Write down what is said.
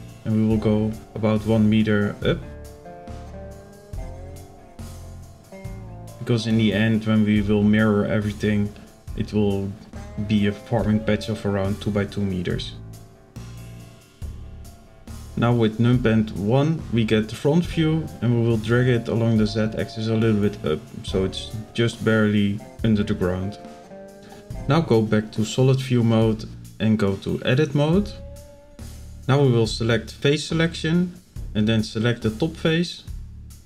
And we will go about 1 meter up. Because in the end, when we will mirror everything, it will be a farming patch of around 2 by 2 meters. Now with numpend 1 we get the front view, and we will drag it along the z-axis a little bit up, so it's just barely under the ground. Now go back to solid view mode and go to edit mode. Now we will select face selection and then select the top face.